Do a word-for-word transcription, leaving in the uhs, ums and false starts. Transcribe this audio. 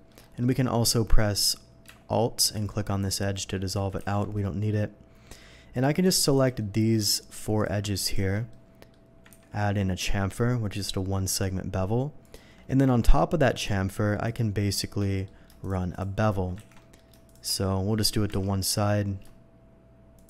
And we can also press Alt and click on this edge to dissolve it out. We don't need it. And I can just select these four edges here, add in a chamfer, which is just a one segment bevel. And then on top of that chamfer, I can basically run a bevel. So we'll just do it to one side.